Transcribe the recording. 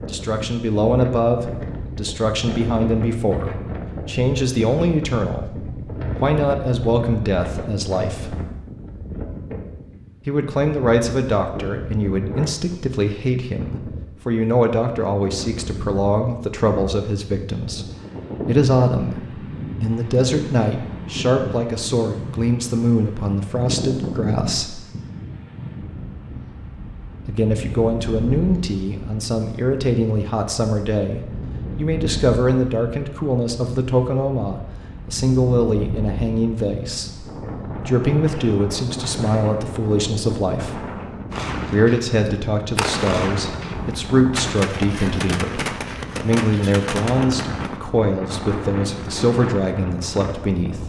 Destruction below and above, destruction behind and before. Change is the only eternal. Why not as welcome death as life? He would claim the rights of a doctor, and you would instinctively hate him, for you know a doctor always seeks to prolong the troubles of his victims. It is autumn. In the desert night, sharp like a sword, gleams the moon upon the frosted grass. Again, if you go into a noon tea on some irritatingly hot summer day, you may discover in the darkened coolness of the tokonoma a single lily in a hanging vase. Dripping with dew, it seems to smile at the foolishness of life. Reared its head to talk to the stars, its roots struck deep into the earth, mingling their bronzed coils with those of the silver dragon that slept beneath.